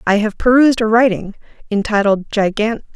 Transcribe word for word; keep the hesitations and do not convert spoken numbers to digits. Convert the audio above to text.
I have perused a writing entitled Gigant